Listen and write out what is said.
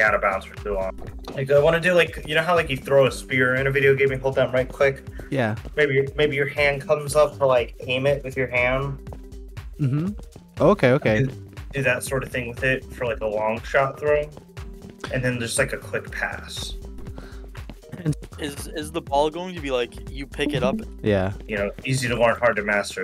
out of bounds for too long. Like I want to do like, you know how like you throw a spear in a video game and hold down right click? Yeah. Maybe your hand comes up to like aim it with your hand. Mm-hmm. Okay. Do that sort of thing with it for like a long shot throw, and then just like a quick pass. Is the ball going to be like you pick it up? Yeah. You know, easy to learn, hard to master.